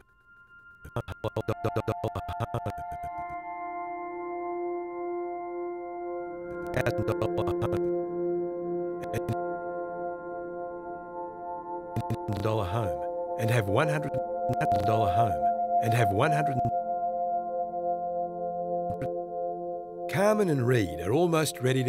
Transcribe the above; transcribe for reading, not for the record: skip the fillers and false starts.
$100 home and have $100 home and have 100. Carmen and Reed are almost ready to